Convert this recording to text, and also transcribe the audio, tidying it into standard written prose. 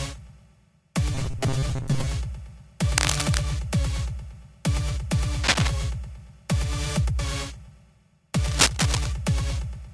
(no speech)